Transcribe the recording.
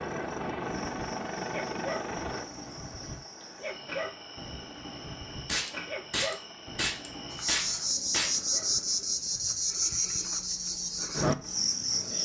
(no speech)